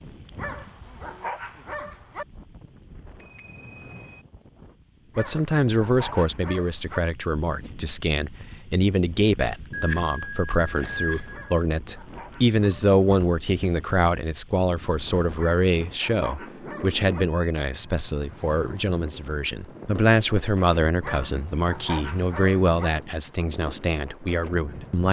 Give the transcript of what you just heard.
But sometimes reverse course may be aristocratic to remark, to scan, and even to gape at the mob for preference through lorgnette, even as though one were taking the crowd and its squalor for a sort of rare show, which had been organized specially for gentlemen's diversion. But Blanche with her mother and her cousin, the Marquis, know very well that, as things now stand, we are ruined.